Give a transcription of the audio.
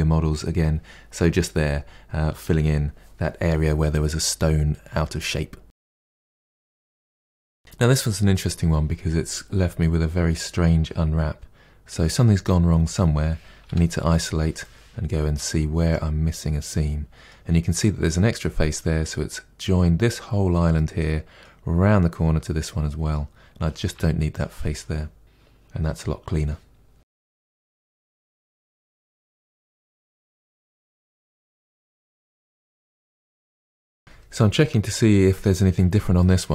models again. So just there, filling in that area where there was a stone out of shape. Now this one's an interesting one because it's left me with a very strange unwrap. So something's gone wrong somewhere. I need to isolate and go and see where I'm missing a seam. And you can see that there's an extra face there, so it's joined this whole island here around the corner to this one as well. And I just don't need that face there. And that's a lot cleaner. So I'm checking to see if there's anything different on this one.